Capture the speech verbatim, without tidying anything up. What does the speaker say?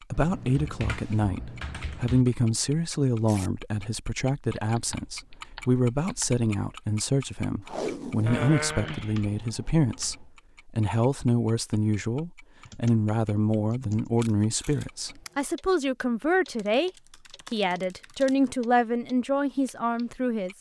About eight o'clock at night, having become seriously alarmed at his protracted absence, we were about setting out in search of him, when he unexpectedly made his appearance, in health no worse than usual, and in rather more than ordinary spirits. "I suppose you're converted, eh?" he added, turning to Levin and drawing his arm through his.